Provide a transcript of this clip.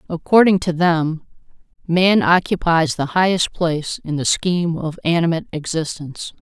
According to them, man occupies the highest place in the scheme of animate existence.